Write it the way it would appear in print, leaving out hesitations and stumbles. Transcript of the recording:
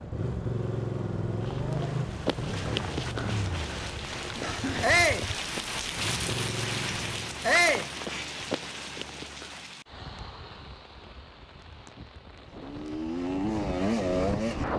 Hey! Hey!